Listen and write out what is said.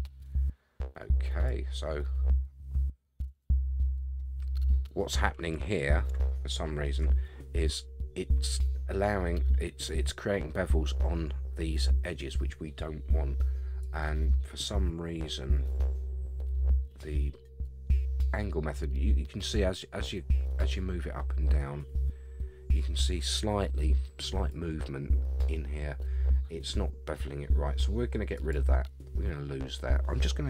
Okay, so what's happening here for some reason is it's creating bevels on these edges, which we don't want, and for some reason the angle method, you can see as you move it up and down, you can see slight movement in here. It's not beveling it right, so we're going to get rid of that. We're going to lose that. I'm just going